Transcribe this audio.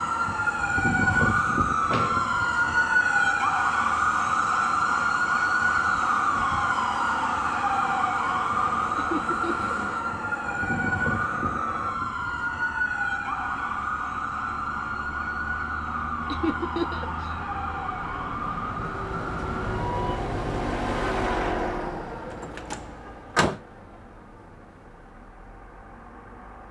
(no speech)